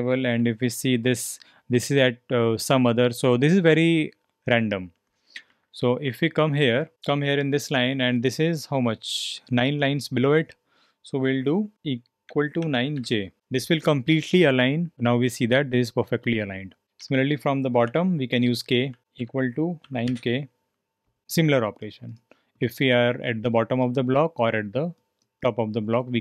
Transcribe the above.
and if we see this is at some other, so this is very random. So if we come here in this line, and this is how much, 9 lines below it, so we'll do equal to 9j. This will completely align. Now we see that this is perfectly aligned. Similarly, from the bottom we can use k equal to 9k. Similar operation if we are at the bottom of the block or at the top of the block, we